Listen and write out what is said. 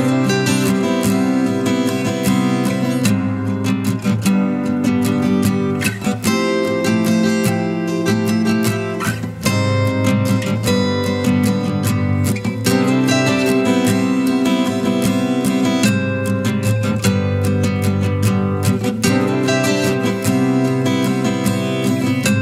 (no speech)